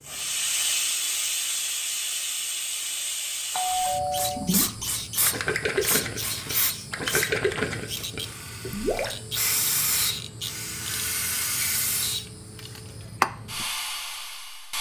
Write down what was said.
(no speech)